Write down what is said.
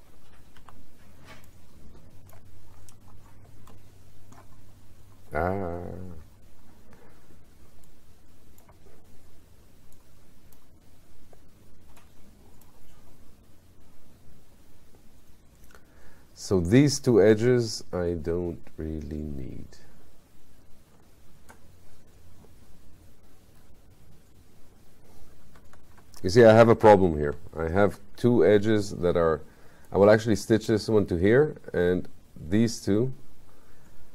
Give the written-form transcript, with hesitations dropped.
So these two edges I don't really need. You see, I have a problem here. I have two edges that are, I will actually stitch this one to here, and these two